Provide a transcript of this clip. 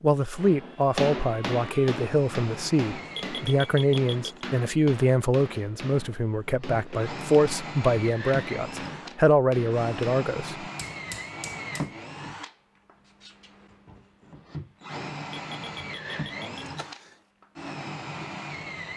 While the fleet off Olpi blockaded the hill from the sea, the Acarnanians and a few of the Amphilochians, most of whom were kept back by force by the Ambraciots, had already arrived at Argos.